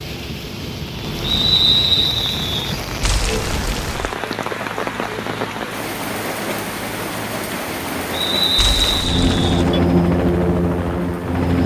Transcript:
(no speech)